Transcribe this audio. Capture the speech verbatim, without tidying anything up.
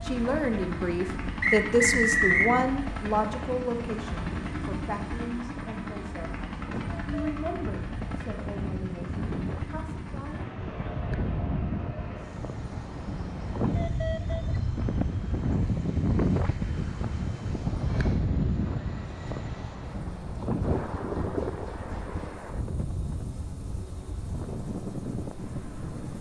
She learned, in brief, that this was the one logical location for factories and wholesale houses. You remember, said Old Mother Nature, how supply.